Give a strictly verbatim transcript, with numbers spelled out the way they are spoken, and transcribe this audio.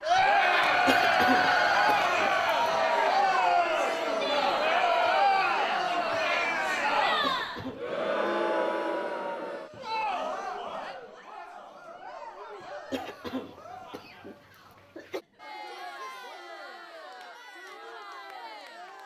(no speech)